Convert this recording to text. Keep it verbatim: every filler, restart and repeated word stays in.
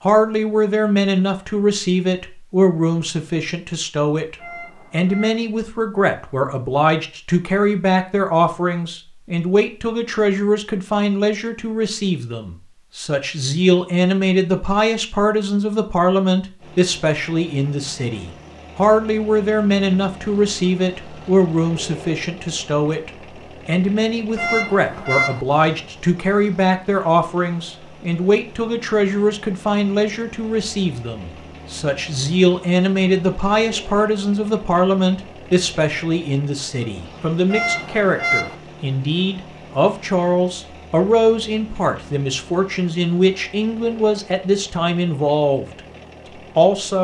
Hardly were there men enough to receive it, or room sufficient to stow it, and many with regret were obliged to carry back their offerings, and wait till the treasurers could find leisure to receive them. Such zeal animated the pious partisans of the Parliament, especially in the city. Hardly were there men enough to receive it, or room sufficient to stow it, and many with regret were obliged to carry back their offerings, and wait till the treasurers could find leisure to receive them. Such zeal animated the pious partisans of the Parliament, especially in the city. From the mixed character, indeed, of Charles, arose in part the misfortunes in which England was at this time involved. Also,